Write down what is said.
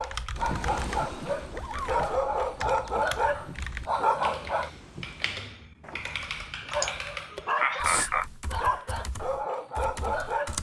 (no speech)